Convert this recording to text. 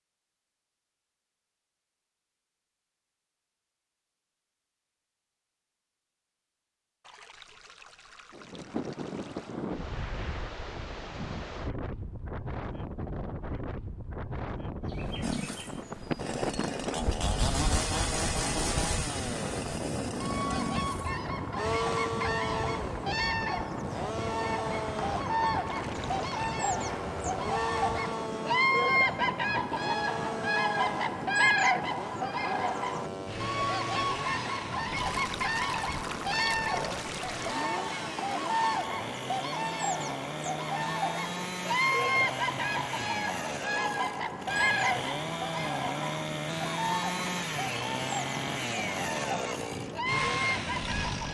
(no speech)